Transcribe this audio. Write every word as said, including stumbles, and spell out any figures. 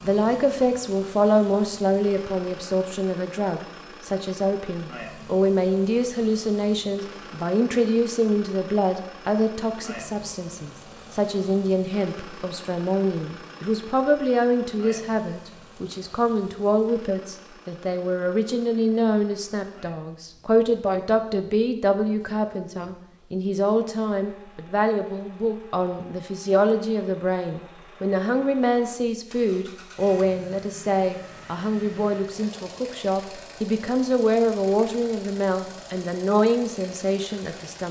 The like effects will follow more slowly upon the absorption of a drug, such as opium, or we may induce hallucinations by introducing into the blood other toxic substances, such as Indian hemp or stramonium. It was probably owing to this habit, which is common to all Whippets, that they were originally known as snap dogs, quoted by Doctor B. W. Carpenter in his old time but valuable book on The Physiology of the Brain. When a hungry man sees food, or when, let us say, a hungry boy looks into a cook shop, he becomes aware of a watering of the mouth and a gnawing sensation at the stomach.